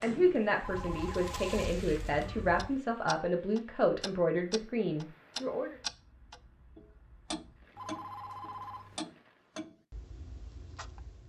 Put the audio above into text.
And who can that person be who has taken it into his head to wrap himself up in a blue coat embroidered with green? Your order.